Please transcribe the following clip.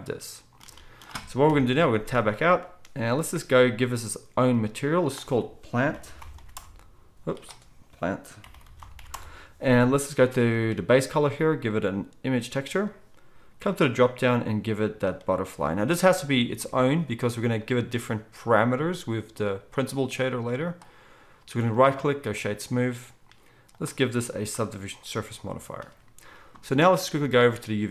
this. So what we're going to do now, we're going to tab back out, and let's just go give us its own material. Let's just call it plant. Oops, plant. And let's just go to the base color here, give it an image texture. Come to the drop down and give it that butterfly. Now this has to be its own because we're going to give it different parameters with the principled shader later. So we're going to right click, go shade smooth. Let's give this a subdivision surface modifier. So now let's quickly go over to the UV